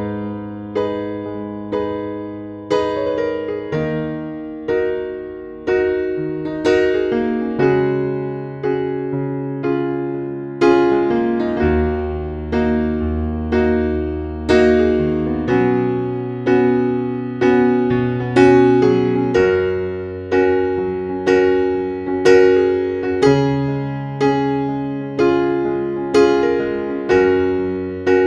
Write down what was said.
(no speech)